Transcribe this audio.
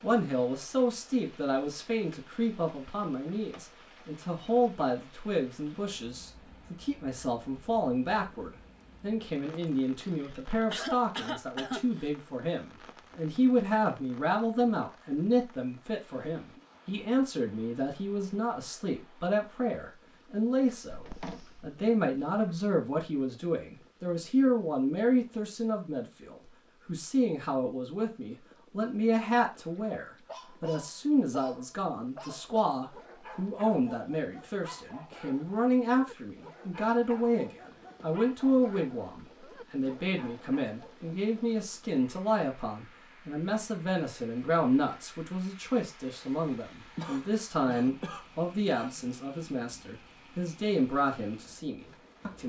One hill was so steep that I was fain to creep up upon my knees, and to hold by the twigs and bushes, to keep myself from falling backward. Then came an Indian to me with a pair of stockings that were too big for him, and he would have me ravel them out, and knit them fit for him. He answered me that he was not asleep, but at prayer, and lay so, that they might not observe what he was doing. There was here one Mary Thurston of Medfield, who seeing how it was with me, lent me a hat to wear. But as soon as I was gone, the squaw, who owned that Mary Thurston, came running after me, and got it away again. I went to a wigwam, and they bade me come in, and gave me a skin to lie upon, and a mess of venison and ground nuts, which was a choice dish among them. And this time of the absence of his master, his dame brought him to see me.